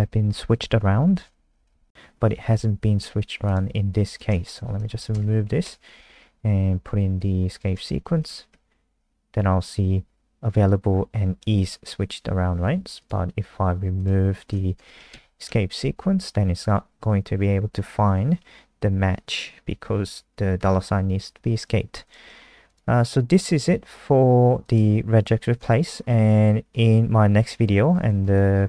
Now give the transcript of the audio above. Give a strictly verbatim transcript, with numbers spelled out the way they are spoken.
have been switched around, but it hasn't been switched around in this case. So let me just remove this and put in the escape sequence. Then I'll see available and is switched around, right? But if I remove the escape sequence, then it's not going to be able to find the match because the dollar sign needs to be escaped. Uh, so this is it for the regex replace, and in my next video and the